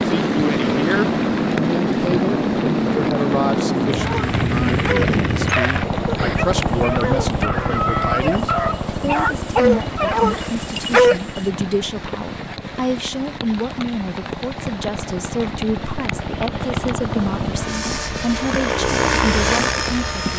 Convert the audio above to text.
feet you in here in the indicator. Your header rod is sufficiently behind the speed. I trust you are no messenger of evil tidings. There is tenet in the constitution of the judicial power. I have shown in what manner the courts of justice serve to repress the excesses of democracy, and how they check and direct the impulses